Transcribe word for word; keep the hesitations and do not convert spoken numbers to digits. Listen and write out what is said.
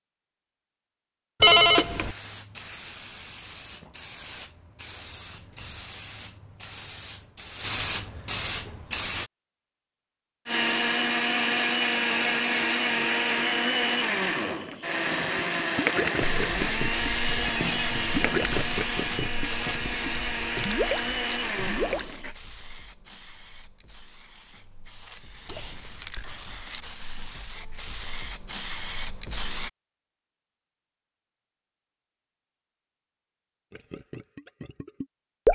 (no speech)